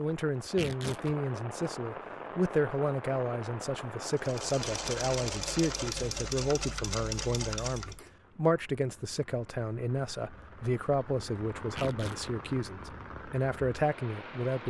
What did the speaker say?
Winter ensuing, the Athenians in Sicily, with their Hellenic allies and such of the Sicel subjects or allies of Syracuse as had revolted from her and joined their army, marched against the Sicel town Inessa, the acropolis of which was held by the Syracusans, and after attacking it, without being